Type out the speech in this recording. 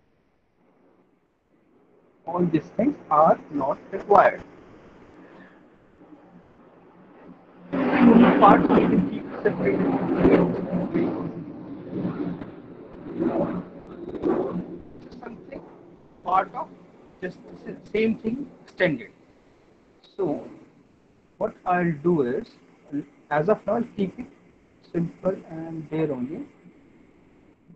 All these things are not required. Moving parts we can keep separated. Something part of just the same thing extended. So what I'll do is, as of now, I'll keep it simple and there only.